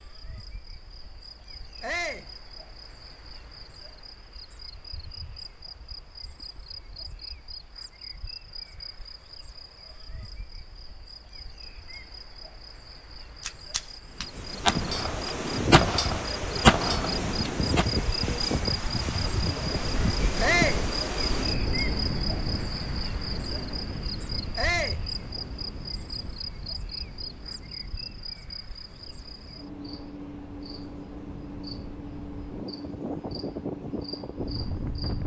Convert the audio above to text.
Hey! Hey! Hey!